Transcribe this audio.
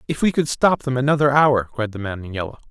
"If we could stop them another hour," cried the man in yellow.